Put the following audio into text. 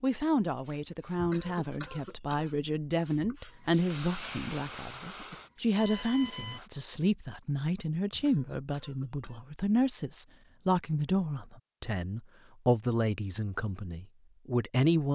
We found our way to the Crown Tavern kept by Richard Devenant and his buxom Blackadder. She had a fancy not to sleep that night in her chamber, but in the boudoir with her nurses, locking the door on them. 10 of the ladies in company. Would anyone